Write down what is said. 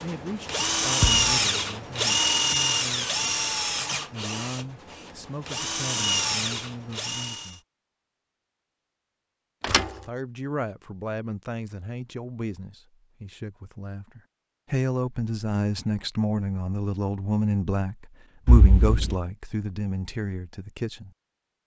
We have reached the spot on the river where he had seen her and Jan. The smoke of the cabin was rising above the undergrowth. "Served you right for blabbing things that hain't your business." He shook with laughter. Hale opened his eyes next morning on the little old woman in black, moving ghostlike through the dim interior to the kitchen.